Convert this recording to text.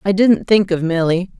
I didn't think of Millie.